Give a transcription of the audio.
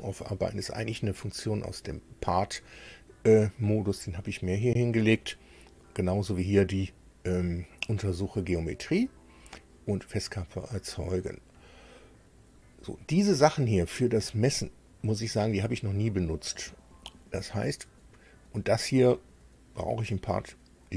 aufarbeiten. Das ist eigentlich eine Funktion aus dem Part-Modus, den habe ich mir hier hingelegt. Genauso wie hier die Untersuche Geometrie und Festkörper erzeugen. So, diese Sachen hier für das Messen, muss ich sagen, die habe ich noch nie benutzt. Das heißt, und das hier brauche ich im Part